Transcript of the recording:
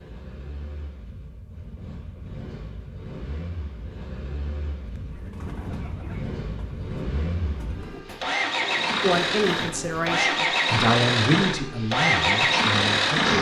On any consideration. And I am willing to allow